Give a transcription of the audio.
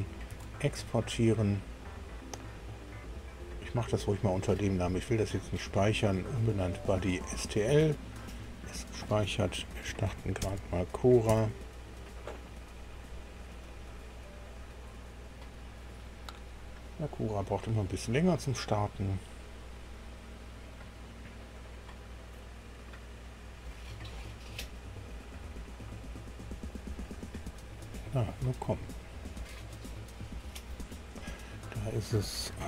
exportieren. Ich mache das ruhig mal unter dem Namen. Ich will das jetzt nicht speichern. Umbenannt Buddy STL. Ist gespeichert. Wir starten gerade mal Cora. Der Cora braucht immer ein bisschen länger zum Starten. Na, nur komm. Da ist es